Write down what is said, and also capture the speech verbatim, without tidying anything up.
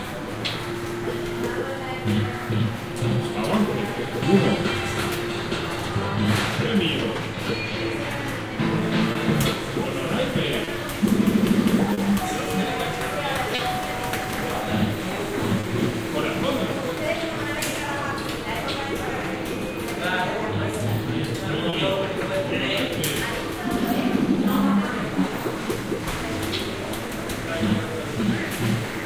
(no speech)